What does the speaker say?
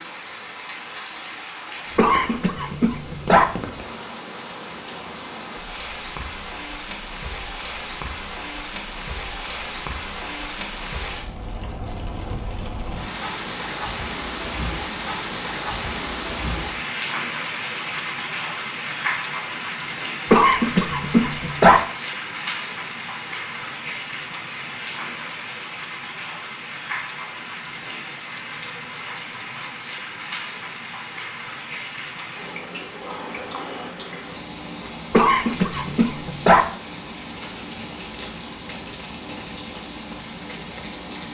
(no speech)